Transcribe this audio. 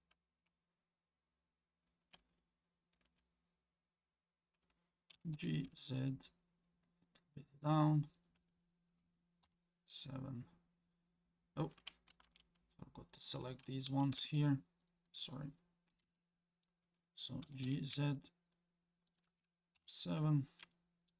GZ, a bit down, 7. Oh, forgot to select these ones here. Sorry. So GZ 7,